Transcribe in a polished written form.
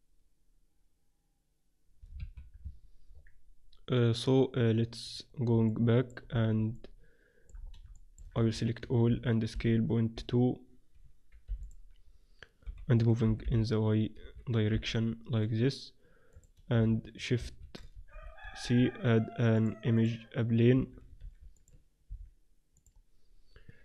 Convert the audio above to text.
Let's going back, and I will select all and scale 0.2 and moving in the Y direction like this, and Shift C, add an image, a plane,